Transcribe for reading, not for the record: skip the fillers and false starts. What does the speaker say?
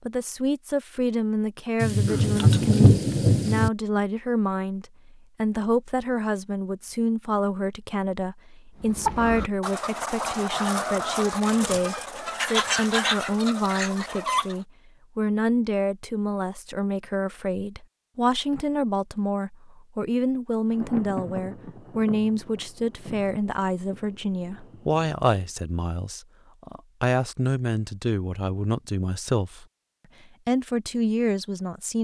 But the sweets of freedom and the care of the vigilant Canute now delighted her mind, and the hope that her husband would soon follow her to Canada inspired her with expectations that she would one day sit under her own vine and fig tree, where none dared to molest or make her afraid. Washington or Baltimore, or even Wilmington, Delaware, were names which stood fair in the eyes of Virginia. "Why I," said Miles. "I ask no man to do what I will not do myself." And for 2 years was not seen